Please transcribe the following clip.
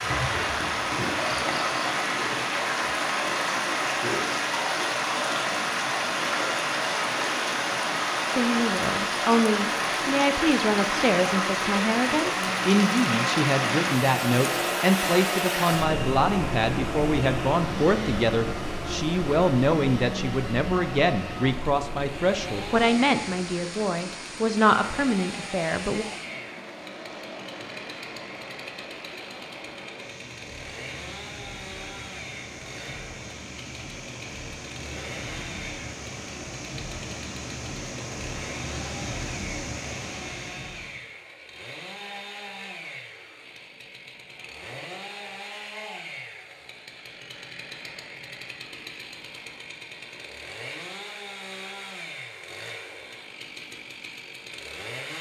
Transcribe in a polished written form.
Only, may I please run upstairs and fix my hair again? Indeed, she had written that note and placed it upon my blotting pad before we had gone forth together, she well knowing that she would never again recross my threshold. What I meant, my dear boy, was not a permanent affair, but...